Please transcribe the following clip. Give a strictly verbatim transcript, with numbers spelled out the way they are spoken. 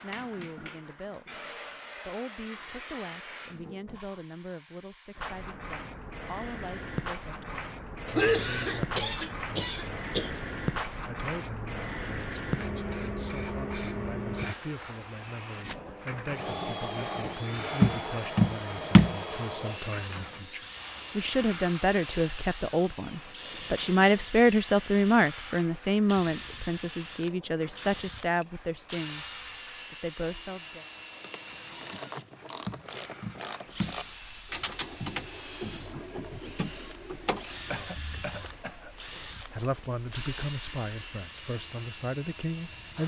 Now we will begin to build. The old bees took the wax and began to build a number of little six-sided sets, all alike as protest ones. I told him that so toxic that I was fearful of my memory, and begged him to permit me to leave the question unanswered until some time in the future. We should have done better to have kept the old one, but she might have spared herself the remark, for in the same moment the princesses gave each other such a stab with their stings that they both fell dead. Had left London to become a spy in France, first on the side of the king, and